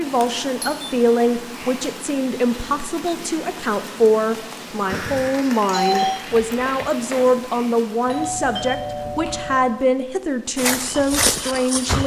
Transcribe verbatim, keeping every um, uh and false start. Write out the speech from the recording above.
revulsion of feeling which it seemed impossible to account for. My whole mind was now absorbed on the one subject which had been hitherto so strangely